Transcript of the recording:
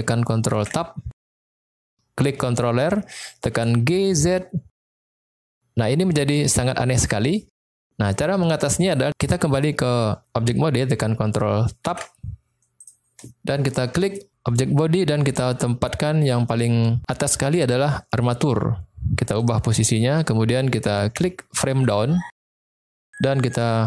tekan Ctrl Tab, klik controller, tekan GZ. Nah, ini menjadi sangat aneh sekali. Nah, cara mengatasinya adalah kita kembali ke object mode, tekan Ctrl Tab, dan kita klik object body dan kita tempatkan yang paling atas sekali adalah armatur. Kita ubah posisinya, kemudian kita klik frame down dan kita